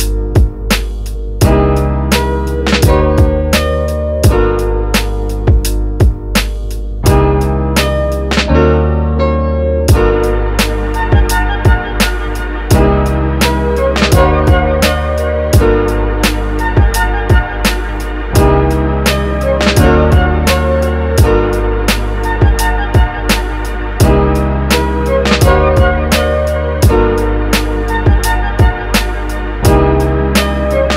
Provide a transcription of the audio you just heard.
(no speech)